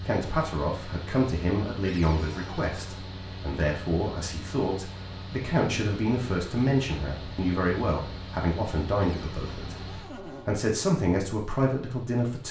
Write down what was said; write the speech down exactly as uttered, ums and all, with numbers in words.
Count Pateroff had come to him at Lady Ongar's request, and therefore, as he thought, the Count should have been the first to mention her, knew very well, having often dined with the Beaufort, and said something as to a private little dinner for